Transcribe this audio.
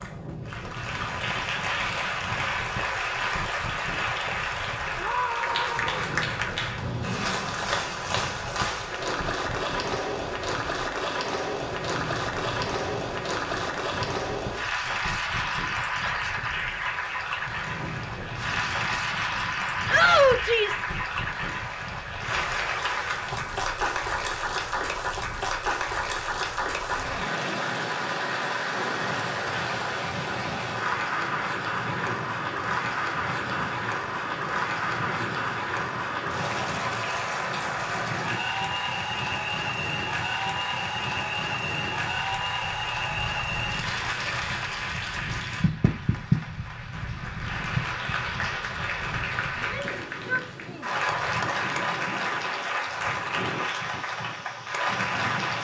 (no speech)